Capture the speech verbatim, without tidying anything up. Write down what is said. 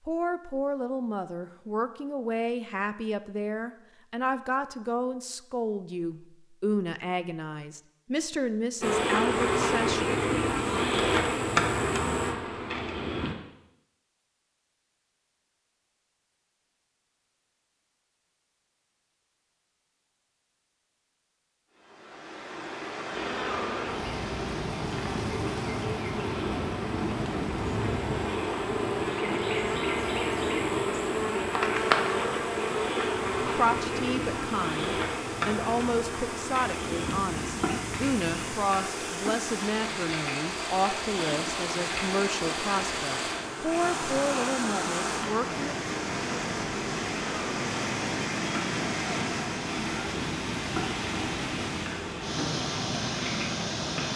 Poor, poor little mother, working away happy up there, and I've got to go and scold you, Una agonized. Mister and Missus Albert Session. Crotchety but kind, and almost quixotically honest, Una crossed Blessed Matrimony off the list as a commercial prospect. Poor, poor little mother, working...